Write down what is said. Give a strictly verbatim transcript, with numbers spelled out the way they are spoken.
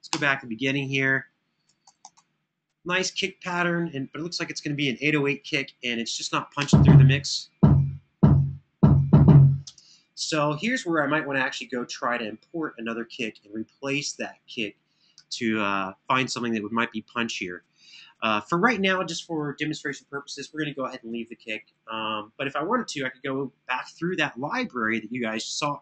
Let's go back to the beginning here. Nice kick pattern, and but it looks like it's going to be an eight oh eight kick, and it's just not punching through the mix. So here's where I might want to actually go try to import another kick and replace that kick to uh, find something that would, might be punchier. Uh, for right now, just for demonstration purposes, we're going to go ahead and leave the kick. Um, but if I wanted to, I could go back through that library that you guys saw